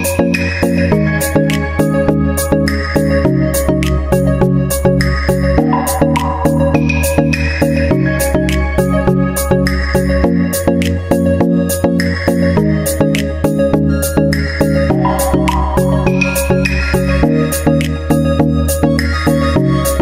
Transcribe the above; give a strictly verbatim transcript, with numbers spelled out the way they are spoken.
(no speech)